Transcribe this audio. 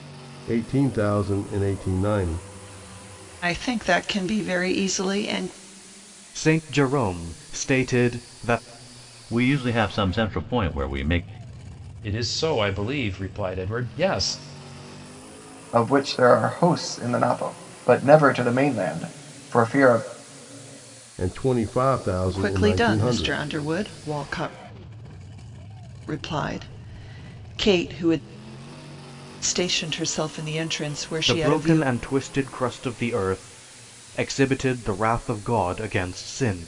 $18,000 in 1890. I think that can be very easily, and St. Jerome stated that we usually have some central point where we make. It is so, I believe, replied Edward. Yes. Of which there are hosts in the Napo, but never to the mainland, for fear of. And 25,000 quickly in 1900. Done, Mr. Underwood, Walcott replied. Kate, who had stationed herself in the entrance where she had a view. The broken and twisted crust of the earth exhibited the wrath of God against sin.